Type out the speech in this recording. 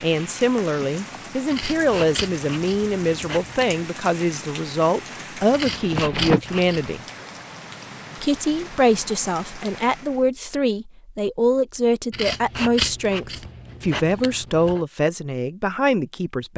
And similarly, his imperialism is a mean and miserable thing because it is the result of a keyhole view of humanity. Kitty braced herself, and at the word 3, they all exerted their utmost strength. If you've ever stole a pheasant egg behind the keeper's